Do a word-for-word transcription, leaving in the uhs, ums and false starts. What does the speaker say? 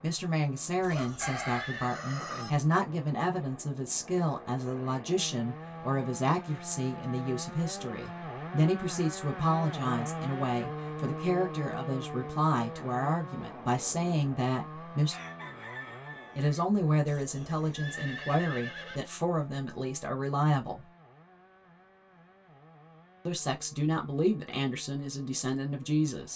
Mister Mangasarian, says Doctor Barton, has not given evidence of his skill as a logician or of his accuracy in the use of history. Then he proceeds to apologize, in a way, for the character of his reply to our argument, by saying that Mister it is only where there is intelligence and inquiry that four of them at least are reliable. Other sects do not believe that Anderson is a descendant of Jesus.